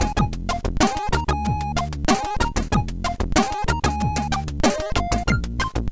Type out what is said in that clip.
(no speech)